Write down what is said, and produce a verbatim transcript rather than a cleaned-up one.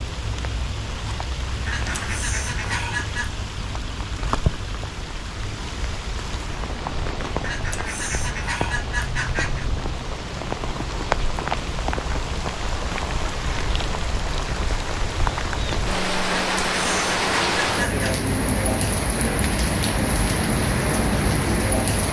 (no speech)